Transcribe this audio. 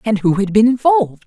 and who had been involved.